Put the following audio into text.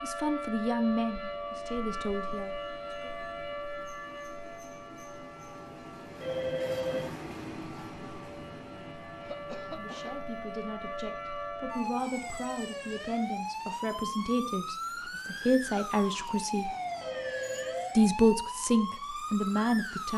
It's fun for the young men. His tale is told here. The Shell people did not object, but were rather proud of the attendance of representatives of the hillside aristocracy. These boats could sink, and the man of the town